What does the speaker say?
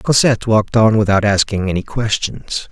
Cosette walked on without asking any questions.